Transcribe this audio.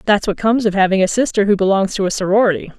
That's what comes of having a sister who belongs to a sorority.